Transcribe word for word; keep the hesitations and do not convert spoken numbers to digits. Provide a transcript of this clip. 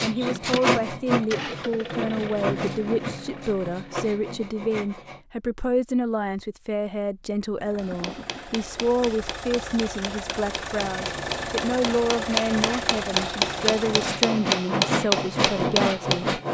when he was told by thin lipped cool Colonel Wade that the rich shipbuilder, Sir Richard Devine, had proposed an alliance with fair haired, gentle Ellinor, he swore with fierce knitting of his black brows that no law of man nor Heaven should further restrain him in his selfish prodigality.